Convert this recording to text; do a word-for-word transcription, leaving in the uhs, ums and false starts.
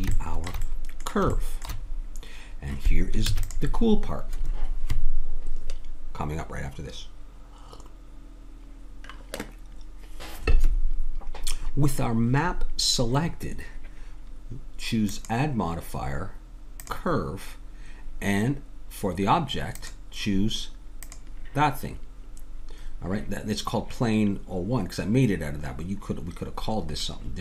our curve. And here is the cool part coming up right after this. With our map selected, choose Add Modifier, Curve, and for the object, choose that thing. All right, that, it's called Plane oh one because I made it out of that, but you could we could have called this something different.